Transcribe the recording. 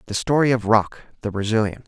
The story of Rock, the Brazilian.